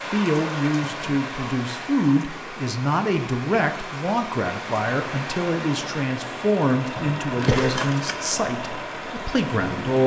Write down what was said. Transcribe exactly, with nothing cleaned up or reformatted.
field used to produce food is not a direct want gratifier until it is transformed into a residence site, a playground, or